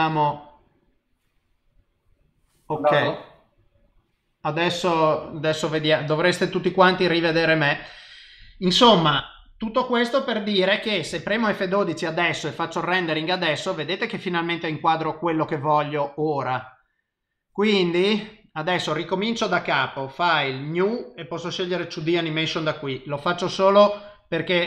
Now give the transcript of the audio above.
Ok, adesso vediamo, dovreste tutti quanti rivedere me. Insomma, tutto questo per dire che se premo F12 adesso e faccio il rendering adesso, vedete che finalmente inquadro quello che voglio ora. Quindi adesso ricomincio da capo, File, New, e posso scegliere 2D Animation da qui. Lo faccio solo perché